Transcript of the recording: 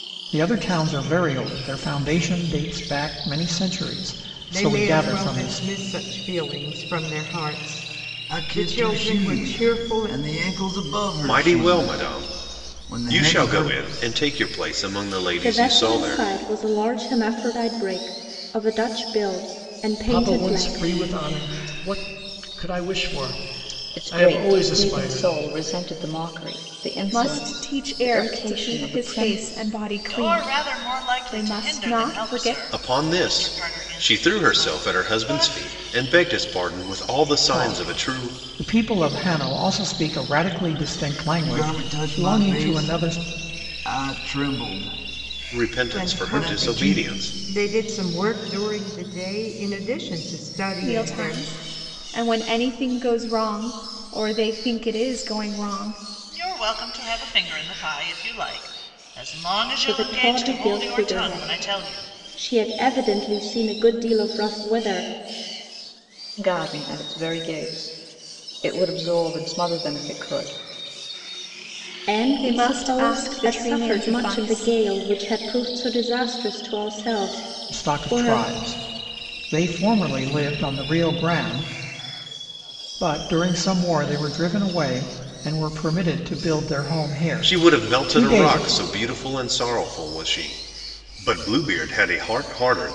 The other towns are very old. Their foundation dates back many centuries. They may as well dismiss such feelings from their hearts. The children were cheerful, and the ankles above her. Mighty well, madame. You shall go in and take your place among the ladies you saw there. The vessel inside was a large hermaphrodite brick of a Dutch build and painted black. Papa once free with honor. What could I wish for? Its great, pleasing soul resented the mockery, the insolence. Must teach Eric to keep his face and body clean. Or rather, more likely, they must not forget. Upon this, she threw herself at her husband's feet and begged his pardon with all the signs of a true. The people of Hanno also speak a radically distinct language, belonging to another. I trembled. Repentance for her disobedience. They did some work during the day in addition to studying meal times. And when anything goes wrong, or they think it is going wrong, you're welcome to have a finger in the pie if you like, as long as you'll engage to hold your tongue when I tell you. She had evidently seen a good deal of rough weather. Garden at its very gates. It would absorb and smother them if it could. And they must ask that suffered much of the gale which had proved so disastrous to ourselves. Stock of tribes. They formerly lived on the Rio Grande, but during some war they were driven away and were permitted to build their home here. She would have melted a rock, so beautiful and sorrowful was she. But Bluebeard had a heart harder